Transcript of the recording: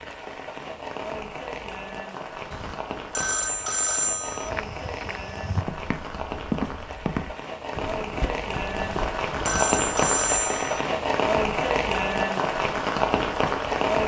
(no speech)